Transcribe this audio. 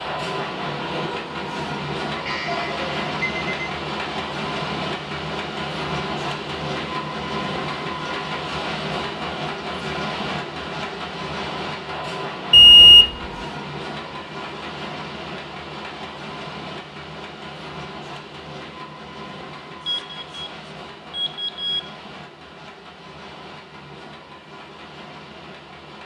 (no speech)